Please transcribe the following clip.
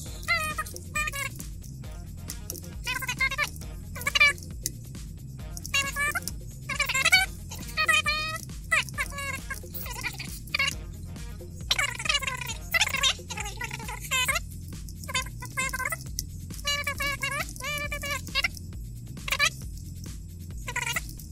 (no speech)